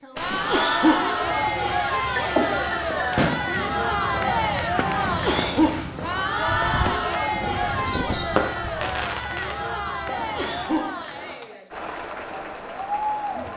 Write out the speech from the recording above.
(no speech)